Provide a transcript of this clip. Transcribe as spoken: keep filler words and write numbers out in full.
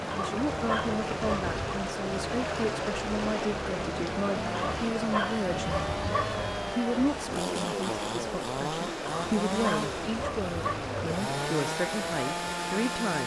I shall not gladly look upon that, and so he spoke the expression of my difficulty to my he was on the verge now. He would not speak in the heat of his hot passion. He would weigh each word in to a certain height three times.